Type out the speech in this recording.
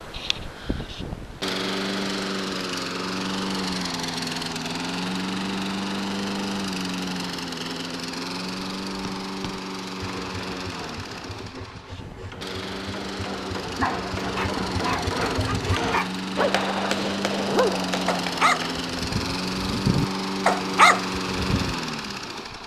(no speech)